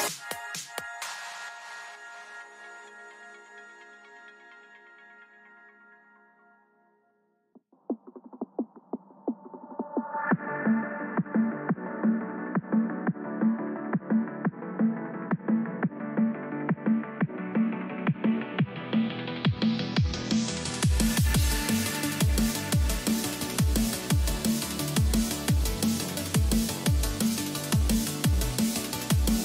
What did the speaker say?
(no speech)